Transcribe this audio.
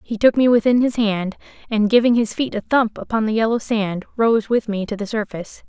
He took me within his hand, and giving his feet a thump upon the yellow sand, rose with me to the surface.